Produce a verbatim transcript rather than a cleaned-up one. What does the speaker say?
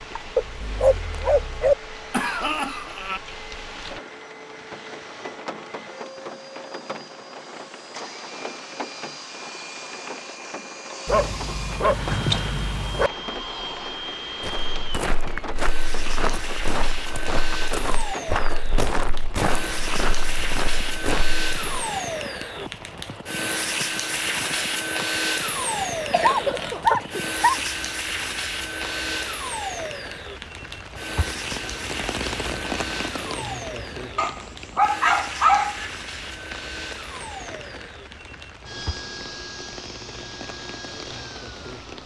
(no speech)